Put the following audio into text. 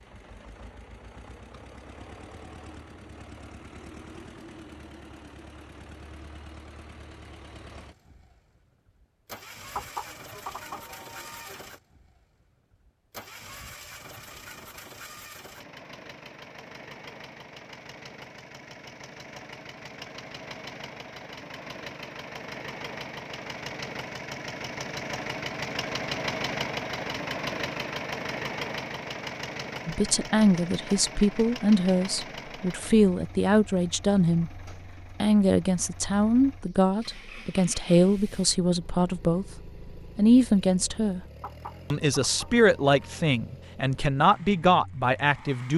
The bitter anger that his people and hers would feel at the outrage done him, anger against the town, the guard, against Hale because he was a part of both, and even against her. Is a spirit-like thing and cannot be got by active duty.